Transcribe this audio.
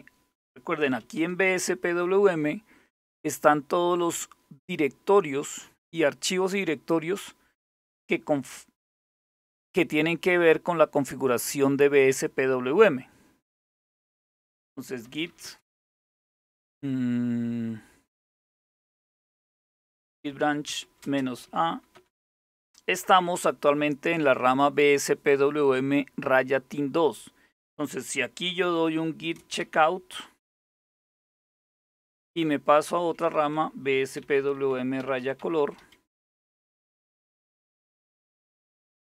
recuerden, aquí en BSPWM están todos los directorios y archivos y directorios que tienen que ver con la configuración de BSPWM. Entonces git branch -a. Estamos actualmente en la rama BSPWM _tin2. Entonces si aquí yo doy un git checkout y me paso a otra rama BSPWM _color,